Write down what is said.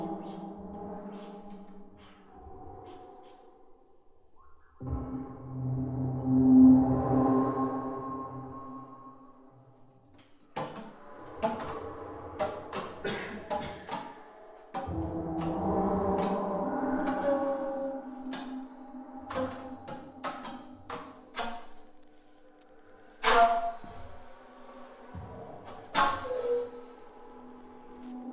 (no speech)